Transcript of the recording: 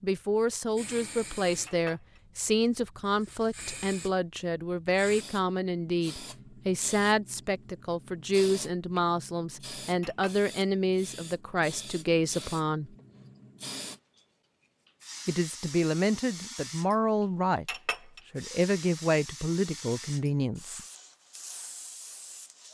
Before soldiers were placed there, scenes of conflict and bloodshed were very common indeed, a sad spectacle for Jews and Muslims and other enemies of the Christ to gaze upon. It is to be lamented that moral right should ever give way to political convenience.